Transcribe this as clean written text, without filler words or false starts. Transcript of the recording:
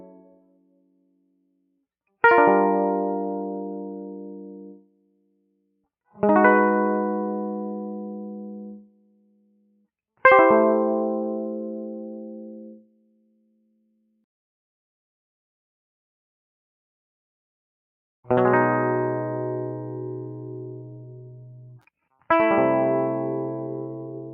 (no speech)